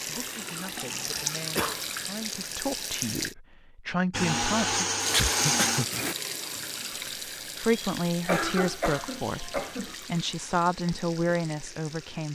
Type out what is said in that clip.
This is nothing but a man trying to talk to you, trying to impart. Frequently, her tears broke forth, and she sobbed until weariness overcame